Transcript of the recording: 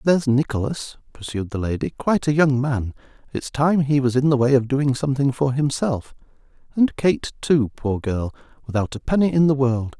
"There's Nicholas," pursued the lady, "quite a young man. It's time he was in the way of doing something for himself. And Kate too, poor girl, without a penny in the world.